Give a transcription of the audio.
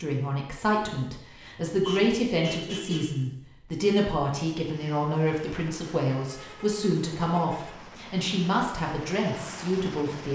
on excitement as the great event of the season, the dinner party given in honour of the Prince of Wales, was soon to come off, and she must have a dress suitable for the